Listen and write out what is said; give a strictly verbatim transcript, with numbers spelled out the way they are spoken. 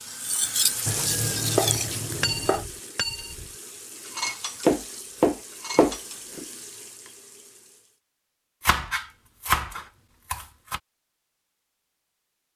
(no speech)